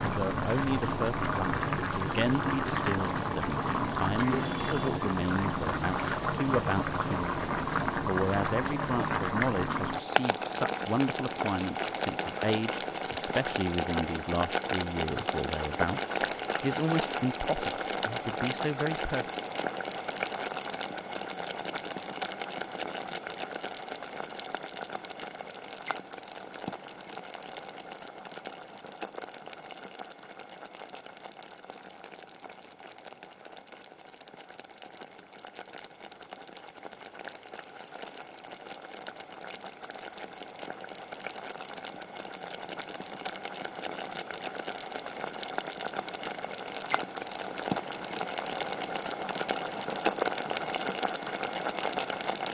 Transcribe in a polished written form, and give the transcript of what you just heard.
preserve only the first plant, which will again be distilled to the timeless of its remains to about 2 years. For whereas every branch of knowledge has received such wonderful acquirements since its age, especially within these last 3 years or thereabouts, it is almost impossible that it could be so very perfect.